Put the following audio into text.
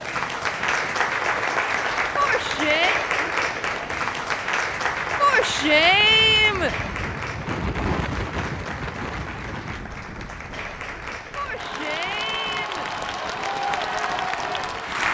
For shame! For shame!